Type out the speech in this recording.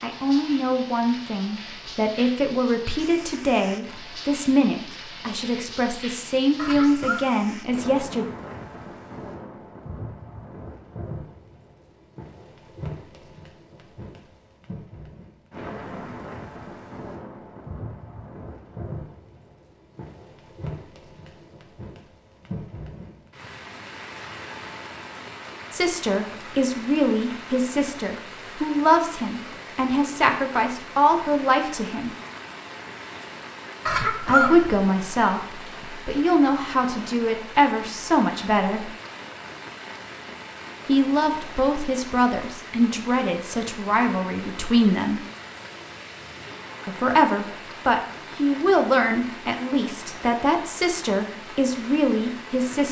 I only know one thing, that if it were repeated today, this minute, I should express the same feelings again as yesterday. Sister is really his sister, who loves him and has sacrificed all her life to him. I would go myself, but you'll know how to do it ever so much better. He loved both his brothers and dreaded such rivalry between them. Forever, but he will learn, at least, that that sister is really his sister.